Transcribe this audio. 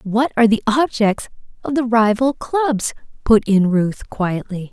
What are the objects of the rival clubs? Put in Ruth quietly.